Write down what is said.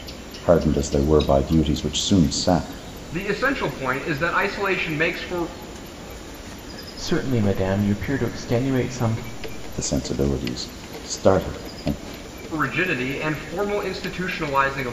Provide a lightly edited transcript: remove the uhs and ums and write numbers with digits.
hardened as they were by duties which soon sap. The essential point is that isolation makes for... Certainly, madame, you appear to extenuate some... The sensibilities started and... rigidity and formal institutionalizing of